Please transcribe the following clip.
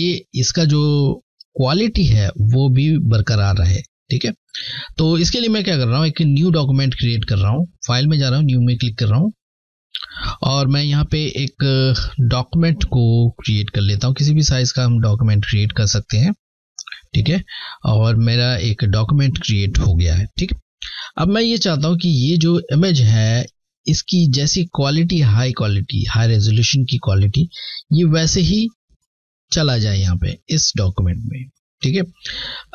इसका जो क्वालिटी है वो भी बरकरार रहे। ठीक है, तो इसके लिए मैं क्या कर रहा हूँ, एक न्यू डॉक्यूमेंट क्रिएट कर रहा हूँ। फाइल में जा रहा हूँ, न्यू में क्लिक कर रहा हूँ और मैं यहाँ पे एक डॉक्यूमेंट को क्रिएट कर लेता हूँ। किसी भी साइज का हम डॉक्यूमेंट क्रिएट कर सकते हैं। ठीक है, और मेरा एक डॉक्यूमेंट क्रिएट हो गया है। ठीक है, अब मैं ये चाहता हूँ कि ये जो इमेज है इसकी जैसी क्वालिटी, हाई रेजोल्यूशन की क्वालिटी, ये वैसे ही चला जाए यहाँ पे इस डॉक्यूमेंट में। ठीक है,